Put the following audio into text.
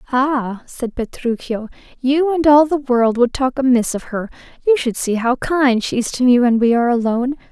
"Ah," said Petruchio, "you and all the world would talk amiss of her. You should see how kind she is to me when we are alone.